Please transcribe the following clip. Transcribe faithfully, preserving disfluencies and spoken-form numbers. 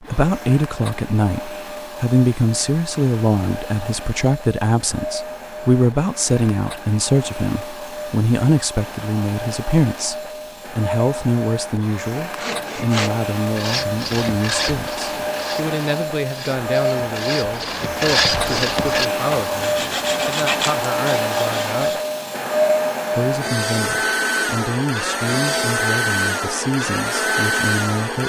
About eight o'clock at night, having become seriously alarmed at his protracted absence, we were about setting out in search of him when he unexpectedly made his appearance, in health no worse than usual, and in rather more than ordinary spirits. He would inevitably have gone down under the wheel if Philip, who had quickly followed him, had not caught her arm and drawn her up. Those of November, and during the strange interregnum of the seasons which in America